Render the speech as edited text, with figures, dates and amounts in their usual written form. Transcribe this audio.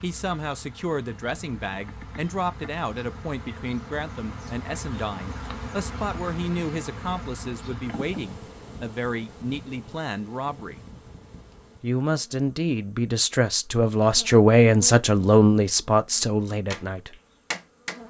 He somehow secured the dressing bag and dropped it out at a point between Grantham and Essendine, a spot where he knew his accomplices would be waiting. A very neatly planned robbery. "You must indeed be distressed to have lost your way in such a lonely spot so late at night."